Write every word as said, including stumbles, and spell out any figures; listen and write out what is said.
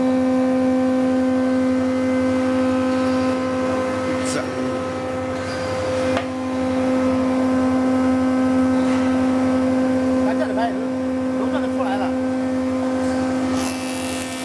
(no speech)